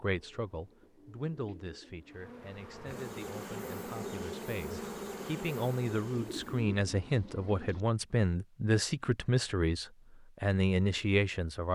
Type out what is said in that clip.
great struggle, dwindled this feature and extended the open and popular space, keeping only the rude screen as a hint of what had once been the secret mysteries and the initiations of